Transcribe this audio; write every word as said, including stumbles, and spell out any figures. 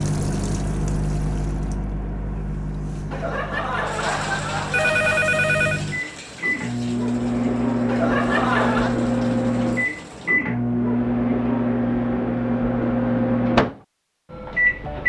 (no speech)